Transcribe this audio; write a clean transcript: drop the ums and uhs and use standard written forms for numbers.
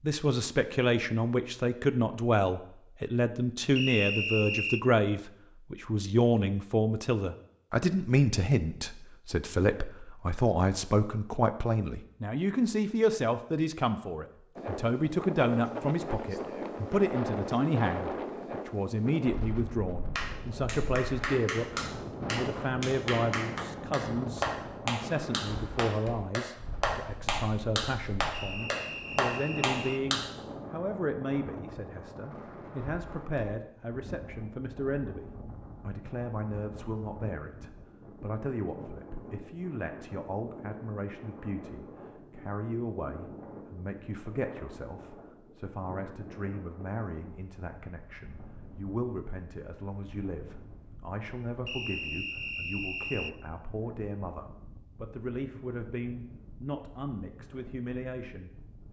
This was a speculation on which they could not dwell. It led them too near the verge of the grave, which was yawning for Matilda. "I didn't mean to hint," said Philip. "I thought I had spoken quite plainly." "Now you can see for yourself that he's come for it." And Toby took a doughnut from his pocket and put it into the tiny hand, which was immediately withdrawn. In such a place as Deerbrook, and with a family of rivals, cousins, incessantly before her eyes to exercise her passions upon, she has ended in being... "However it may be," said Hester, "it has prepared a reception for Mr. Enderby." "I declare my nerves will not bear it. But I tell you what, Philip, if you let your old admiration of beauty carry you away and make you forget yourself so far as to dream of marrying into that connection, you will repent it as long as you live. I shall never forgive you, and you will kill our poor dear mother." But the relief would have been not unmixed with humiliation.